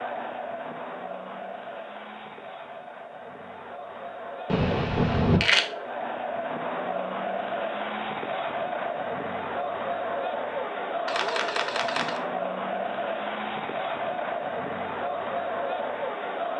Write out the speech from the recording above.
(no speech)